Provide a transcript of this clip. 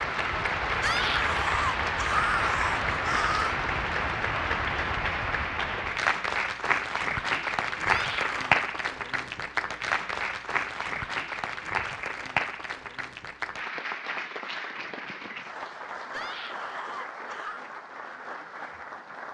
(no speech)